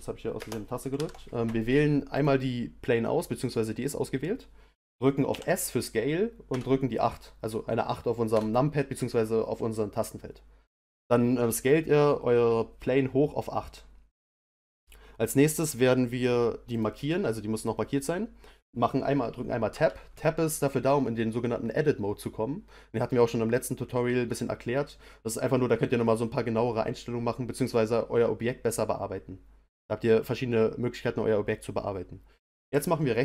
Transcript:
Jetzt habe ich ja aus Versehen eine Taste gedrückt. Wir wählen einmal die Plane aus, beziehungsweise die ist ausgewählt. Drücken auf S für Scale und drücken die 8. Also eine 8 auf unserem Numpad, beziehungsweise auf unserem Tastenfeld. Dann scaled ihr eure Plane hoch auf 8. Als nächstes werden wir die markieren, also die muss noch markiert sein. Drücken einmal Tab. Tab ist dafür da, um in den sogenannten Edit-Mode zu kommen. Den hatten wir auch schon im letzten Tutorial ein bisschen erklärt. Das ist einfach nur, da könnt ihr nochmal so ein paar genauere Einstellungen machen, beziehungsweise euer Objekt besser bearbeiten. Da habt ihr verschiedene Möglichkeiten, euer Objekt zu bearbeiten. Jetzt machen wir